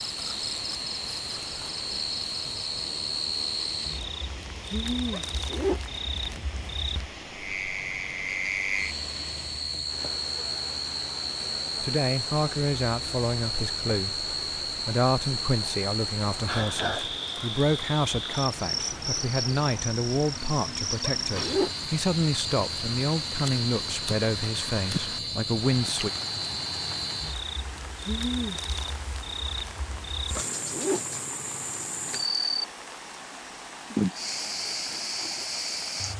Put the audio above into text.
Today, Harker is out following up his clue, and Art and Quincy are looking after horses. We broke house at Carfax, but we had night and a walled park to protect us. He suddenly stopped, and the old cunning look spread over his face, like a wind switch.